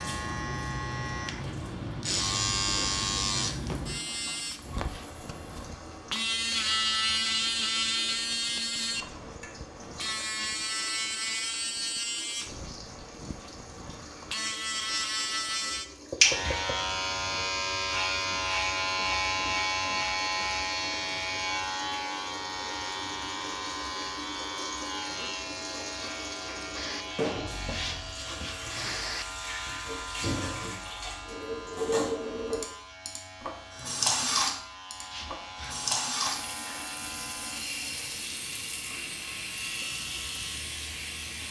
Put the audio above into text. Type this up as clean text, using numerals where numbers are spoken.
(no speech)